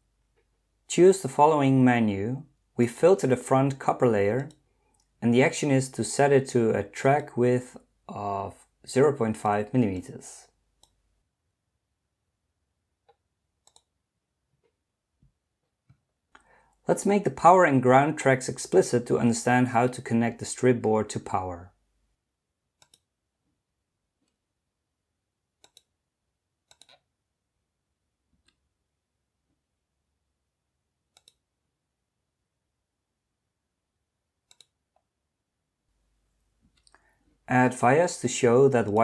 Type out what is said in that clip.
Choose the following menu. We filter the front copper layer, and the action is to set it to a track width of 0.5 mm. Let's make the power and ground tracks explicit to understand how to connect the strip board to power. Add vias to show that